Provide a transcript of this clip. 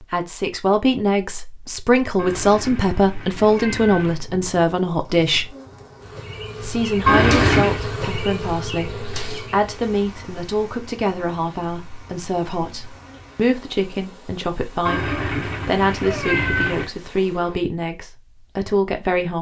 Add 6 well-beaten eggs, sprinkle with salt and pepper and fold into an omelette and serve on a hot dish. Season highly with salt, pepper and parsley. Add to the meat and let all cook together a half hour and serve hot. Remove the chicken and chop it fine. Then add to the soup with the yolks of 3 well-beaten eggs. Let all get very hot.